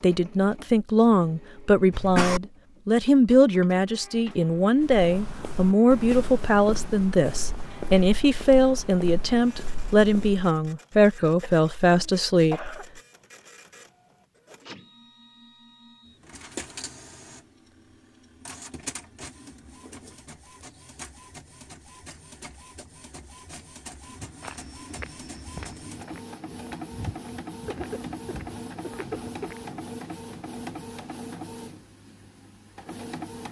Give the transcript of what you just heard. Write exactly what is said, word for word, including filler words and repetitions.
They did not think long, but replied, "Let him build, your majesty, in one day a more beautiful palace than this, and if he fails in the attempt, let him be hung." Ferko fell fast asleep.